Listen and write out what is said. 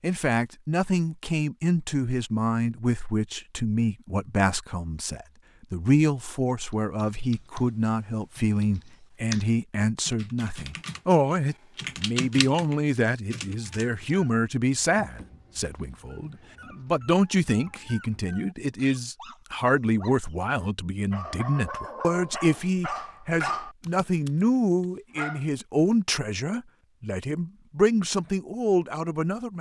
In fact, nothing came into his mind with which to meet what Bascombe said, the real force whereof he could not help feeling, and he answered nothing. "Oh, it may be only that it is their humor to be sad," said Wingfold. "But don't you think," he continued, "it is hardly worth while to be indignant with? If he has nothing new in his own treasure, let him bring something old out of another man.